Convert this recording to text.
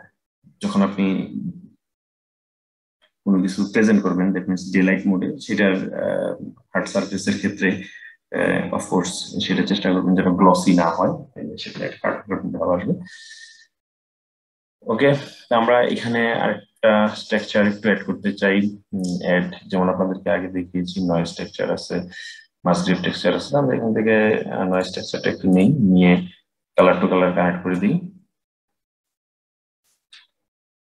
যখন আপনি কোনো কিছু প্রেজেন্ট করবেন, দ্যাট মিনস ডে লাইট মোডে, সেটার হার্ড সারফেসের ক্ষেত্রে অফকোর্স সেটা চেষ্টা করবেন যেন গ্লসি না হয়, সেটা একটা ভালো আসবে। ওকে, আমরা এখানে আরেকটা স্ট্রাকচার একটু অ্যাড করতে চাই। অ্যাড, যেমন আপনাদেরকে আগে দেখিয়েছি নয়েজ স্ট্রাকচার আছে, মাসগ্রেভ টেক্সচার আছে, আমরা এখান থেকে নয়েজ স্ট্রাকচারটা একটু নিয়ে কালার টু কালার কানেক্ট করে দিই।